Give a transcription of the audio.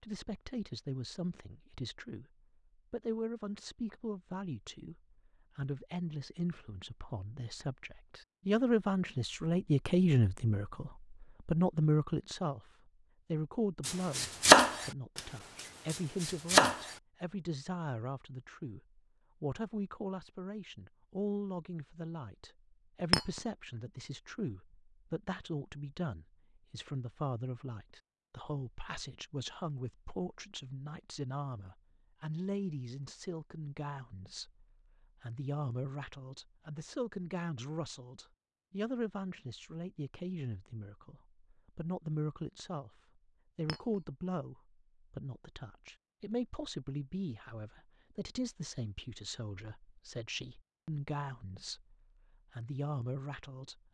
To the spectators they were something, it is true, but they were of unspeakable value to, and of endless influence upon, their subject. The other evangelists relate the occasion of the miracle, but not the miracle itself. They record the blow, but not the touch. Every hint of right, every desire after the true, whatever we call aspiration, all longing for the light, every perception that this is true, that ought to be done, is from the Father of light. The whole passage was hung with portraits of knights in armour, and ladies in silken gowns, and the armour rattled, and the silken gowns rustled. The other evangelists relate the occasion of the miracle, but not the miracle itself. They record the blow, but not the touch. It may possibly be, however, that it is the same pewter soldier, said she, in gowns, and the armour rattled,